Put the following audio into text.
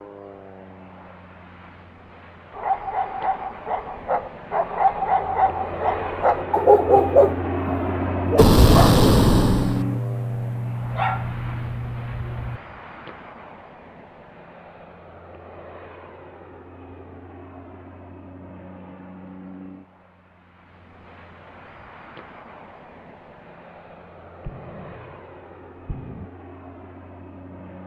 (no speech)